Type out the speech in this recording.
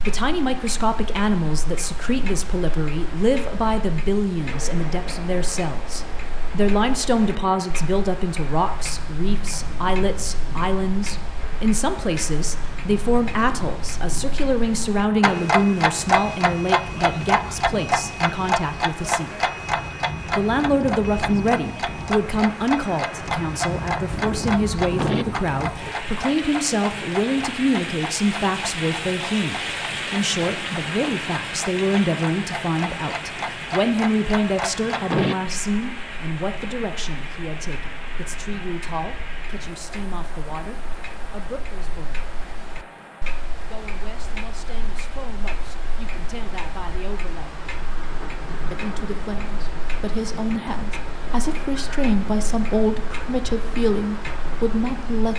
The tiny microscopic animals that secrete this polypary live by the billions in the depths of their cells. Their limestone deposits build up into rocks, reefs, islets, islands. In some places, they form atolls, a circular ring surrounding a lagoon or small inner lake that gets place in contact with the sea. The landlord of the Rough and Ready, who had come uncalled to the council after forcing his way through the crowd, proclaimed himself willing to communicate some facts worth their hearing. In short, the very facts they were endeavoring to find out. When Henry Poindexter had been last seen, and what the direction he had taken. Its tree grew tall, catching steam off the water. A brook was born. Going west, the Mustang is foremost. You can tell that by the overlay. Into the flames, but his own hands, as if restrained by some old primitive feeling, would not let